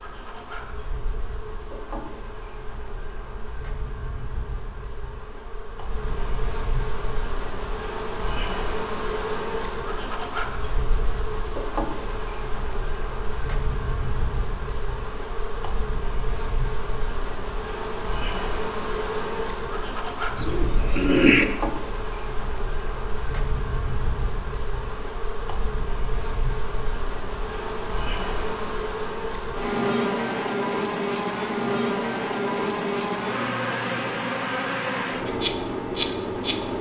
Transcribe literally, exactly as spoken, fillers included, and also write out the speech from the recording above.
(no speech)